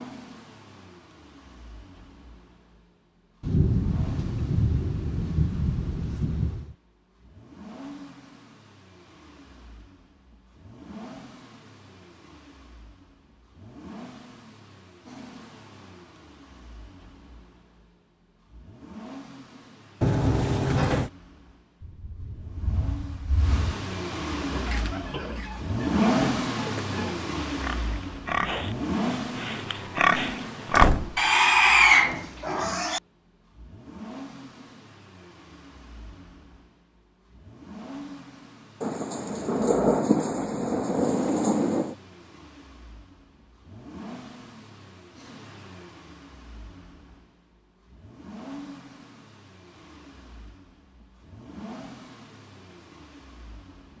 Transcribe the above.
(no speech)